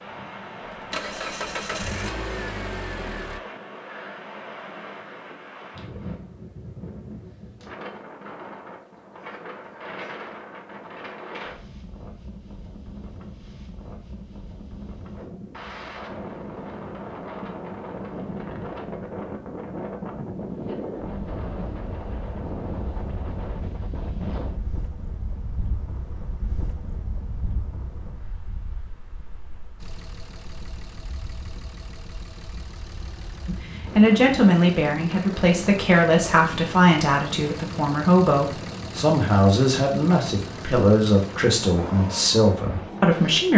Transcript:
and a gentlemanly bearing had replaced the careless, half-defiant attitude of the former hobo. Some houses had massive pillars of crystal and silver. Out of machinery